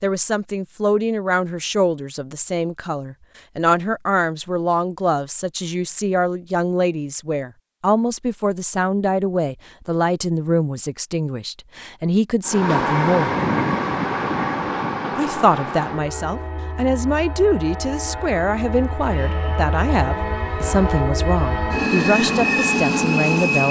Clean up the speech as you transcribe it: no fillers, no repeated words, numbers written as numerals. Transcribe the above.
There was something floating around her shoulders of the same color, and on her arms were long gloves, such as you see our young ladies wear. Almost before the sound died away, the light in the room was extinguished, and he could see nothing more. I thought of that myself, and as my duty to the square I have inquired. That I have. Something was wrong. He rushed up the steps and rang the bell